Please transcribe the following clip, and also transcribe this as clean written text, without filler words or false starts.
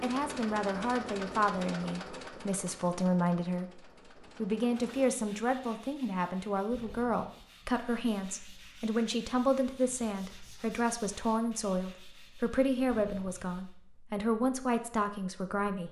It has been rather hard for your father and me, Mrs. Fulton reminded her. We began to fear some dreadful thing had happened to our little girl, cut her hands, and when she tumbled into the sand, her dress was torn and soiled, her pretty hair ribbon was gone, and her once white stockings were grimy.